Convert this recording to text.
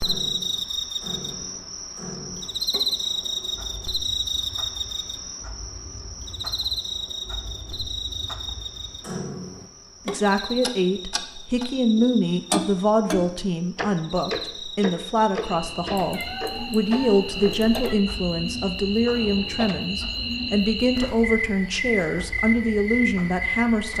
Exactly at 8, Hickey and Mooney of the vaudeville team, unbooked, in the flat across the hall, would yield to the gentle influence of delirium tremens and begin to overturn chairs under the illusion that Hammerstein